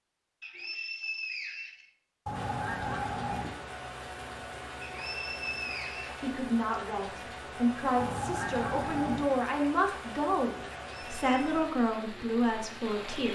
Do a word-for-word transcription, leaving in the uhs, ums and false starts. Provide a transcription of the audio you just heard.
He could not wait, and cried, "Sister, open the door, I must go." Sad little girl with blue eyes full of tears